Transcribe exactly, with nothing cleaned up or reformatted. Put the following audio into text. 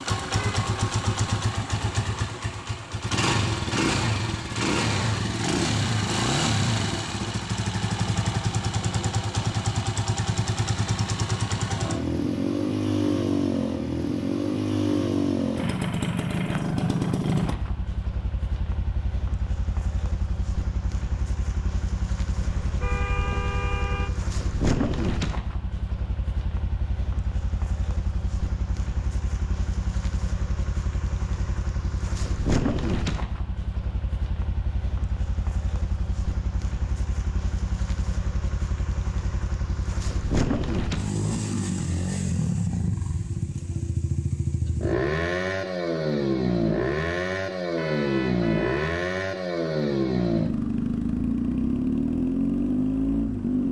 (no speech)